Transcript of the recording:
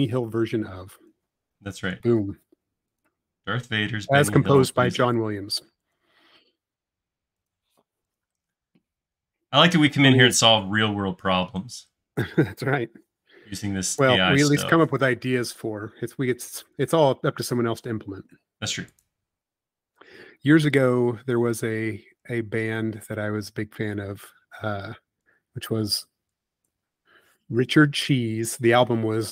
Hill version of. That's right. Boom. Darth Vader's as Benny composed Hill by John Williams. I like that we come in here and solve real world problems. That's right. Using this AI we at least come up with ideas for it's all up to someone else to implement. That's true. Years ago, there was a band that I was a big fan of, which was Richard Cheese. The album was